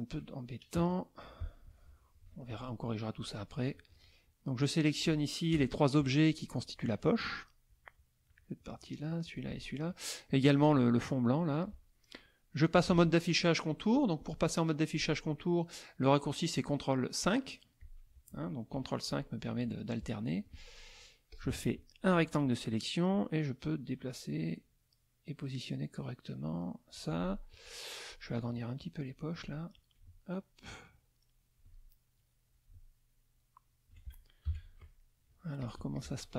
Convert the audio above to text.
Un peu embêtant. On verra, on corrigera tout ça après. Donc je sélectionne ici les 3 objets qui constituent la poche. Cette partie-là, celui-là et celui-là. Également le fond blanc là. Je passe en mode d'affichage contour. Donc pour passer en mode d'affichage contour, le raccourci c'est CTRL 5. Donc CTRL 5 me permet d'alterner. Je fais un rectangle de sélection et je peux déplacer et positionner correctement ça. Je vais agrandir un petit peu les poches là. Hop. Alors comment ça se passe ?